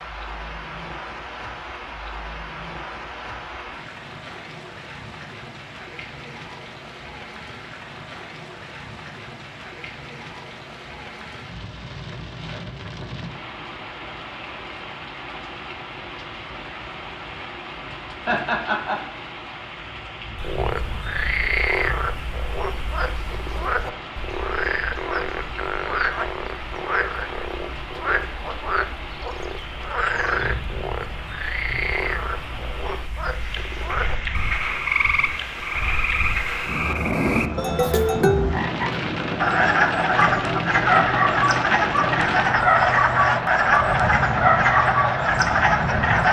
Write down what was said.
(no speech)